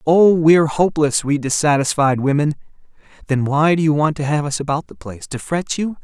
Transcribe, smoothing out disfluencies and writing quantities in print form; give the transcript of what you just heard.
Oh, we're hopeless, we dissatisfied women. Then why do you want to have us about the place? To fret you?